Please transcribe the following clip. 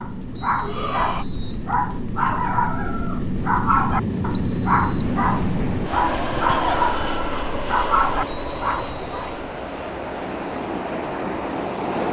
(no speech)